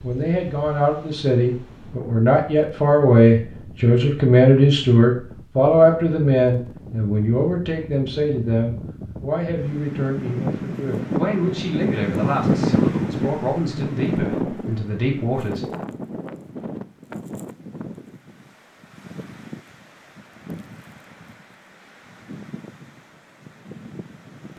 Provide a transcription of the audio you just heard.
When they had gone out of the city, but were not yet far away, Joseph commanded his steward, "Follow after the men, and when you overtake them, say to them, 'Why have you returned evil for good?'" Why would she lead over the last syllables brought Robinson deeper into the deep waters.